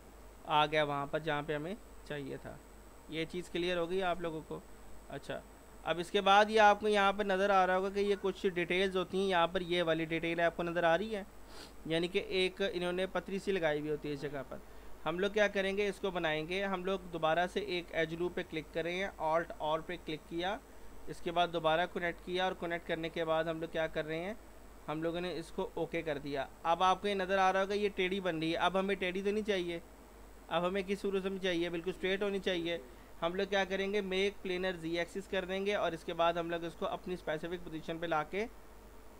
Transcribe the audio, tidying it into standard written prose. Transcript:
आ गया वहाँ पर जहाँ पे हमें चाहिए था। ये चीज़ क्लियर हो गई आप लोगों को। अच्छा, अब इसके बाद ये आपको यहाँ पर नज़र आ रहा होगा कि ये कुछ डिटेल्स होती हैं। यहाँ पर ये वाली डिटेल आपको नज़र आ रही है, यानी कि एक इन्होंने पतरी सी लगाई हुई होती है इस जगह पर। हम लोग क्या करेंगे, इसको बनाएंगे। हम लोग दोबारा से एक एज लूप पे क्लिक करेंगे, ऑल्ट ऑल पे क्लिक किया, इसके बाद दोबारा कनेक्ट किया और कनेक्ट करने के बाद हम लोग क्या कर रहे हैं, हम लोगों ने इसको ओके कर दिया। अब आपको ये नज़र आ रहा होगा ये टेढ़ी बन रही है। अब हमें टेढ़ी तो नहीं चाहिए, अब हमें किस सूरत में चाहिए, बिल्कुल स्ट्रेट होनी चाहिए। हम लोग क्या करेंगे, मेक प्लेनर जी एक्सिस कर देंगे और इसके बाद हम लोग इसको अपनी स्पेसिफिक पोजीशन पे लाके